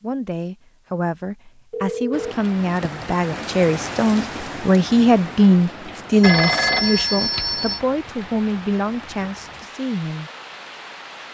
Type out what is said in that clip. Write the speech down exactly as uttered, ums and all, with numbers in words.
One day, however, as he was coming out of a bag of cherry stones where he had been stealing as usual, the boy to whom it belonged chanced to see him.